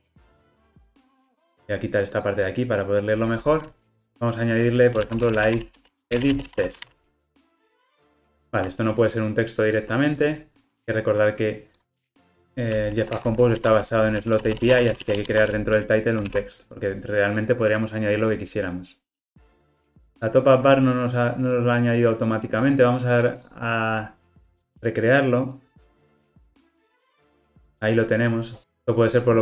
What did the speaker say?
Voy a quitar esta parte de aquí para poder leerlo mejor. Vamos a añadirle, por ejemplo, live edit test. Vale, esto no puede ser un texto directamente. Hay que recordar que Jetpack Compose está basado en Slot API, así que hay que crear dentro del title un texto, porque realmente podríamos añadir lo que quisiéramos. La top-up bar no nos lo ha añadido automáticamente. Vamos a recrearlo. Ahí lo tenemos. Esto puede ser por lo